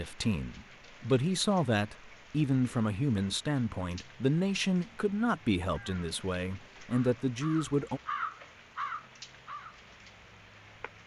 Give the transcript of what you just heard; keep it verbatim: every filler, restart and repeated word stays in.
fifteen. But he saw that, even from a human standpoint, the nation could not be helped in this way, and that the Jews would